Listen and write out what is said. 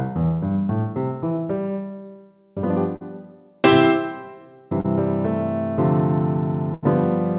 (no speech)